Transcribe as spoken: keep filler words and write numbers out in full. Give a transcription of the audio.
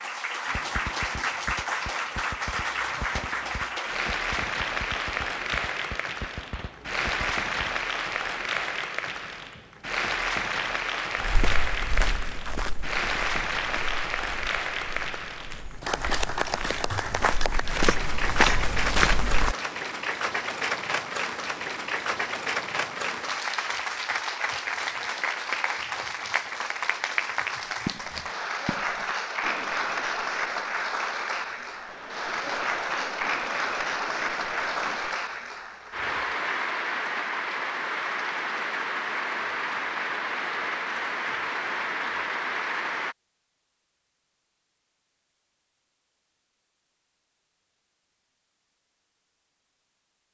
(no speech)